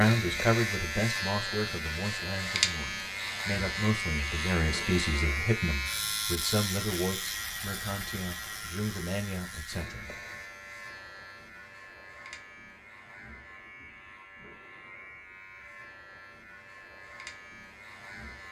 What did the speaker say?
The ground is covered with the dense mosswork of the moist lands of the north, made up mostly of the various species of hypnum, with some liverworts, mercantia, Druidamania, etc.